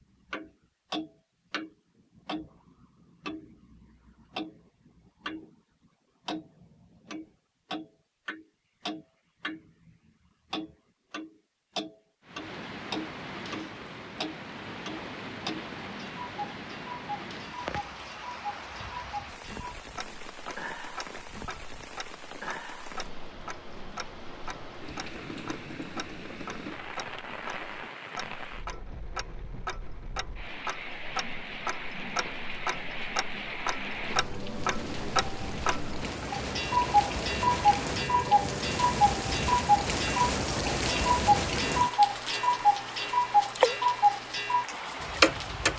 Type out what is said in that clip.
(no speech)